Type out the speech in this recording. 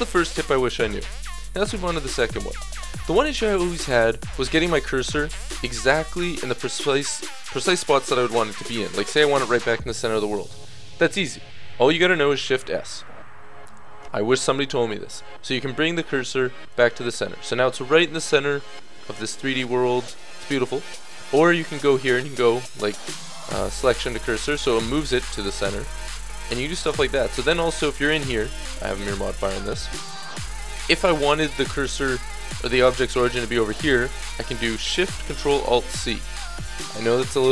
the first tip I wish I knew. Now let's move on to the second one. The one issue I always had was getting my cursor exactly in the precise spots that I would want it to be in. Like say I want it right back in the center of the world. That's easy. All you gotta know is Shift S. I wish somebody told me this. So you can bring the cursor back to the center. So now it's right in the center of this 3D world. It's beautiful. Or you can go here and you can go like selection to cursor, so it moves it to the center. And you do stuff like that. So then also if you're in here, I have a mirror modifier in this. If I wanted the cursor or the object's origin to be over here, I can do Shift Control Alt C. I know that's a little